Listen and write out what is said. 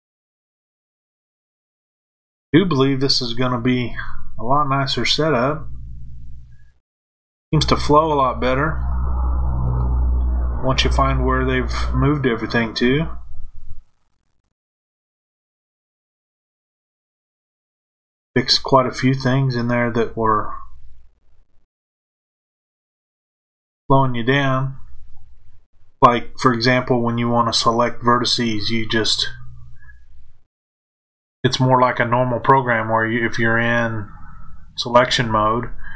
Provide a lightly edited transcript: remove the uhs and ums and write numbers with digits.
I do believe this is going to be a lot nicer setup. Seems to flow a lot better once you find where they've moved everything to. Fixed quite a few things in there that were slowing you down. Like, for example, when you want to select vertices, it's more like a normal program where if you're in selection mode,